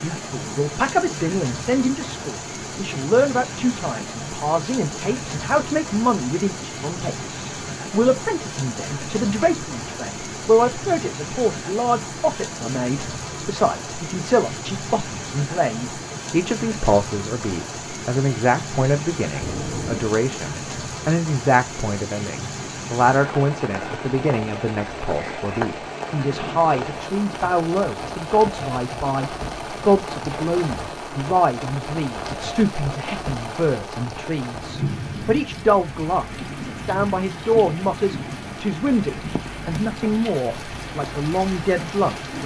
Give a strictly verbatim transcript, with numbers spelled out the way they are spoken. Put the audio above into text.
We'll pack up his dinner and send him to school. He shall learn about two times, and parsing and tapes, and how to make money with inches on tapes. We'll apprentice him then to the drapery trade, where I've heard it reported large profits are made. Besides, he can sew up cheap bottoms and plain. Each of these pulses or beats has an exact point of beginning, a duration, and an exact point of ending, the latter coincident with the beginning of the next pulse or beat. And as high the trees bow low as the gods ride by, gods of the gloaming, who ride on the breeze, stooping to hecken birds and trees. But each dull glutton sits down by his door and mutters, "'Tis windy," and nothing more, like the long dead blood